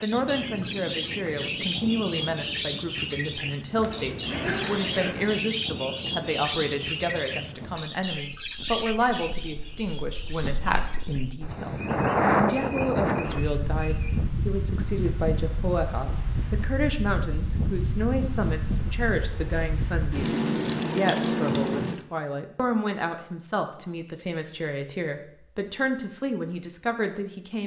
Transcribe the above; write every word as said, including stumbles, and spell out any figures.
The northern frontier of Assyria was continually menaced by groups of independent hill states, which would have been irresistible had they operated together against a common enemy, but were liable to be extinguished when attacked in detail. When Jehu of Israel died, he was succeeded by Jehoahaz. The Kurdish mountains, whose snowy summits cherished the dying sunbeams, yet struggled with the twilight. Joram went out himself to meet the famous charioteer, but turned to flee when he discovered that he came